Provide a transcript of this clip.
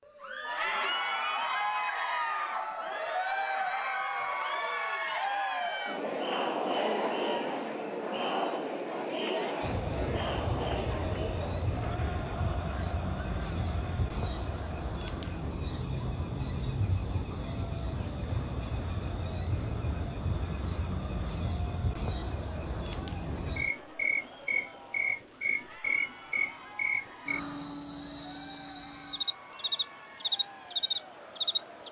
(no speech)